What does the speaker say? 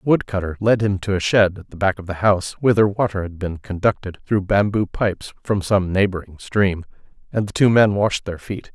Woodcutter led him to a shed at the back of the house, whither water had been conducted through bamboo pipes from some neighboring stream, and the two men washed their feet.